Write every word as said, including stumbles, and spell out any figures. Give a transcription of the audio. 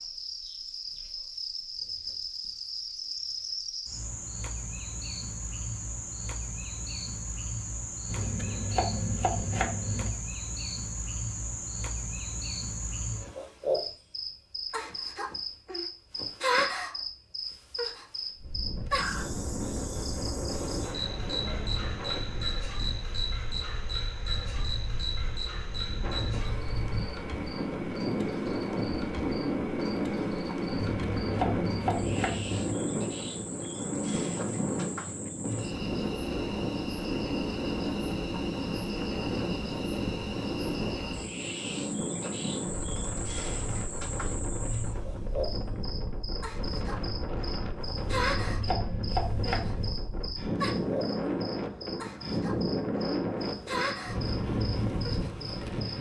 (no speech)